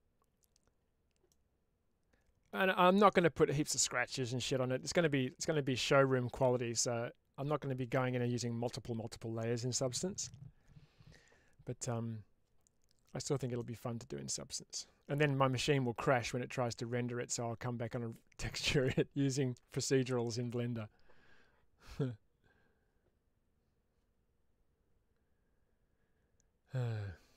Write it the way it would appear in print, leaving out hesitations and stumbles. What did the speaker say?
And I'm not going to put heaps of scratches and shit on it. It's going to be showroom quality, so I'm not going to be going in and using multiple layers in Substance. But I still think it'll be fun to do in Substance. And then my machine will crash when it tries to render it, so I'll come back and texture it using procedurals in Blender.